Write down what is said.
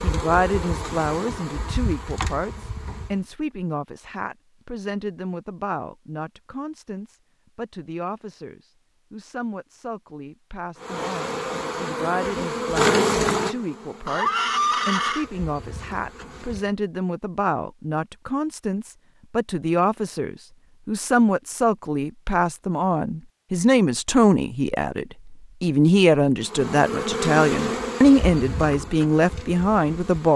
He divided his flowers into 2 equal parts, and sweeping off his hat, presented them with a bow, not to Constance, but to the officers, who somewhat sulkily passed them on. He divided his flowers into 2 equal parts, and sweeping off his hat, presented them with a bow, not to Constance, but to the officers, who somewhat sulkily passed them on. "His name is Tony," he added. Even he had understood that much Italian. And he ended by his being left behind with a ball